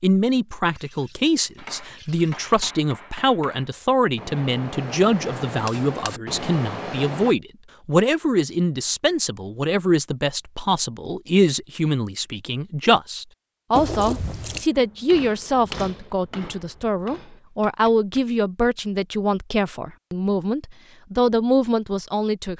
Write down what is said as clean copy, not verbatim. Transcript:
In many practical cases, the entrusting of power and authority to men to judge of the value of others cannot be avoided. Whatever is indispensable, whatever is the best possible, is, humanly speaking, just. Also, see that you yourself don't go into the storeroom, or I will give you a birching that you won't care for. Movement, though the movement was only to